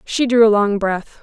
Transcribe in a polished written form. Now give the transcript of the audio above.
She drew a long breath.